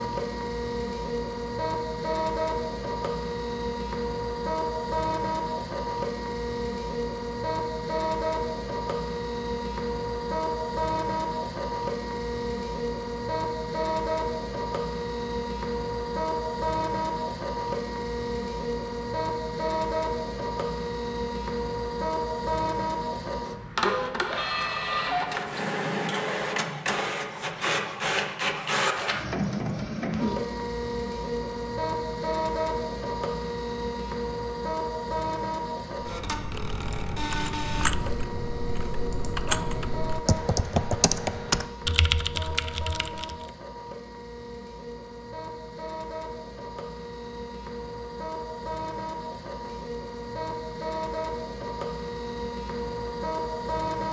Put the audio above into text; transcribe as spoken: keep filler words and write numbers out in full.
(no speech)